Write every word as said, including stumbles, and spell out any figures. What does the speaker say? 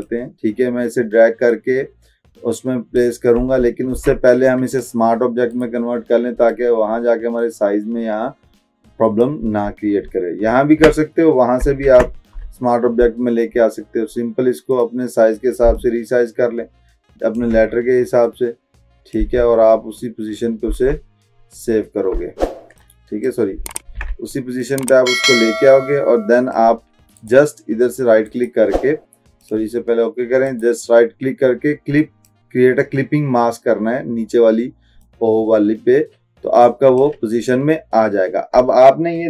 करते हैं। ठीक है, मैं इसे ड्रैग करके उसमें प्लेस करूंगा, लेकिन उससे पहले हम इसे स्मार्ट ऑब्जेक्ट में कन्वर्ट कर लें ताकि वहां जाके हमारे साइज में यहाँ प्रॉब्लम ना क्रिएट करे। यहाँ भी कर सकते हो, वहां से भी आप स्मार्ट ऑब्जेक्ट में लेके आ सकते हो। सिंपल इसको अपने साइज के हिसाब से रीसाइज कर लें अपने लेटर के हिसाब से। ठीक है, और आप उसी पोजीशन पे उसे सेव करोगे। ठीक है, सॉरी उसी पोजीशन पे आप उसको लेके आओगे और देन आप जस्ट इधर से राइट क्लिक करके, सॉरी इससे पहले ओके करें, जस्ट राइट क्लिक करके clip create a clipping mask करना है नीचे वाली ओ वाली पे, तो आपका वो पोजीशन में आ जाएगा। अब आपने ये